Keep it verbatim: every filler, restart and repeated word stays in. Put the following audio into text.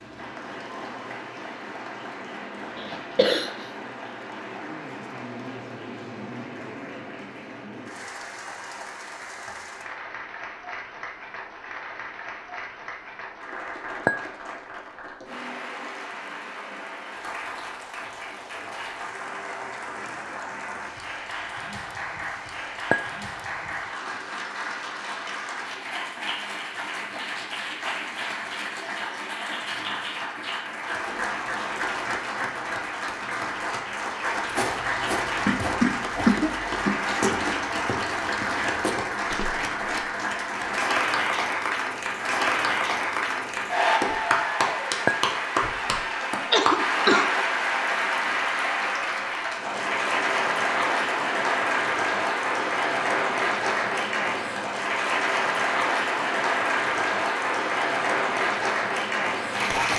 (no speech)